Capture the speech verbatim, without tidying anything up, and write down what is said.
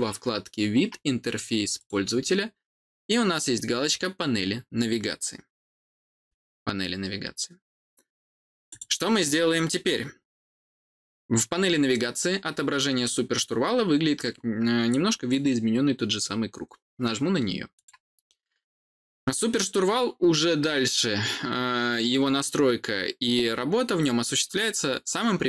во вкладке «Вид», «Интерфейс пользователя», и у нас есть галочка «Панели навигации». Панели навигации. Что мы сделаем теперь? В панели навигации отображение суперштурвала выглядит как немножко видоизмененный тот же самый круг. Нажму на нее. Суперштурвал уже дальше, его настройка и работа в нем осуществляется самым